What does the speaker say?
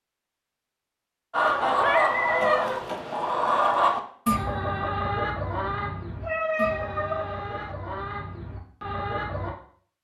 (no speech)